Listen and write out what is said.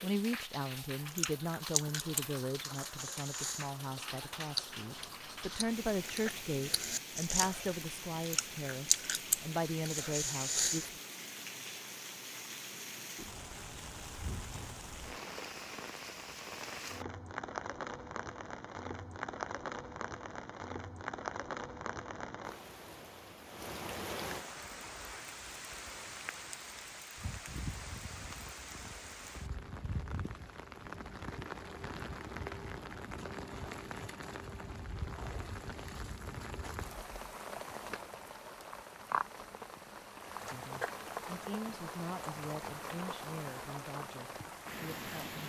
When he reached Allington, he did not go in through the village and up to the front of the small house by the cross street, but turned by the church gate and passed over the squire's terrace, and by the end of the great house James was not as yet an inch nearer than the object he had caught in